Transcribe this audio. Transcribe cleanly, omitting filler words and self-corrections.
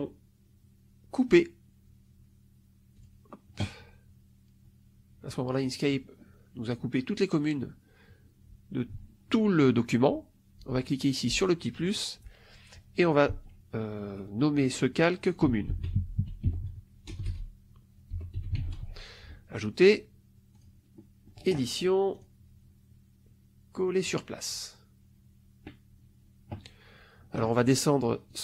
couper. À ce moment-là, Inkscape nous a coupé toutes les communes de tout le document. On va cliquer ici sur le petit plus et on va nommer ce calque commune. Ajouter, édition, coller sur place. Alors on va descendre